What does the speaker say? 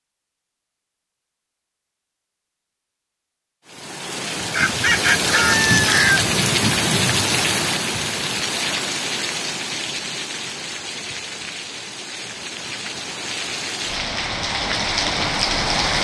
(no speech)